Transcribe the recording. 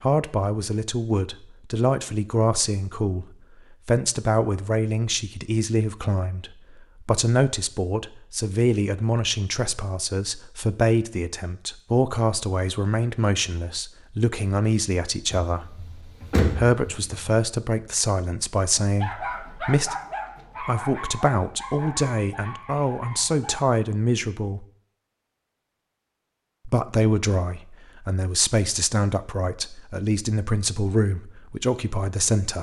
Hard by was a little wood, delightfully grassy and cool, fenced about with railings she could easily have climbed, but a notice board, severely admonishing trespassers, forbade the attempt. 4 castaways remained motionless, looking uneasily at each other. Herbert was the first to break the silence by saying, "Mr. I've walked about all day and I'm so tired and miserable." But they were dry, and there was space to stand upright, at least in the principal room, which occupied the centre.